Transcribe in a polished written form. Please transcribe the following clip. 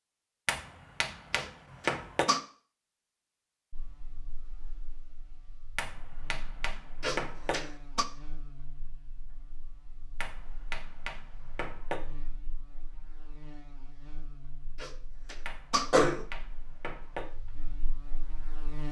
(no speech)